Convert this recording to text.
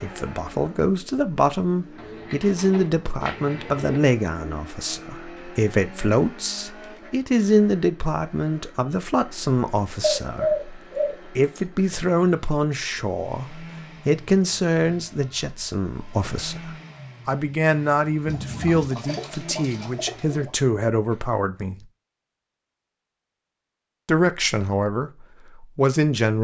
If the bottle goes to the bottom, it is in the department of the Lagan officer. If it floats, it is in the department of the flotsam officer. If it be thrown upon shore, it concerns the jetsam officer. I began not even to feel the deep fatigue which hitherto had overpowered me. Direction, however, was in general